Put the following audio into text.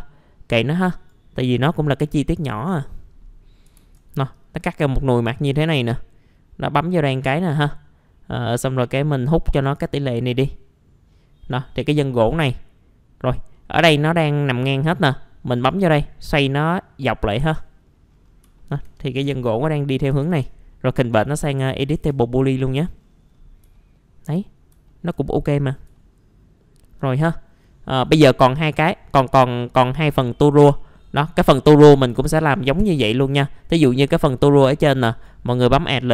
kệ nó ha, tại vì nó cũng là cái chi tiết nhỏ à. Nó cắt ra một nùi mặt như thế này nè, nó bấm vô đây cái nè ha. Xong rồi cái mình hút cho nó cái tỷ lệ này đi. Đó, thì cái dân gỗ này. Rồi, ở đây nó đang nằm ngang hết nè, mình bấm vô đây, xoay nó dọc lại ha. Đó, thì cái dân gỗ nó đang đi theo hướng này. Rồi convert nó sang editable poly luôn nhé. Đấy, nó cũng ok mà. Rồi ha. Bây giờ còn hai cái, còn hai phần Turo. Đó, cái phần Turo mình cũng sẽ làm giống như vậy luôn nha. Ví dụ như cái phần Turo ở trên nè, mọi người bấm add